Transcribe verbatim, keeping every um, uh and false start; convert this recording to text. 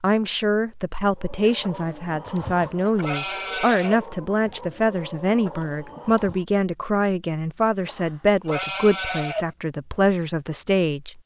I'm sure the palpitations I've had since I've known you are enough to blanch the feathers of any bird." Mother began to cry again, and Father said bed was a good place after the pleasures of the stage.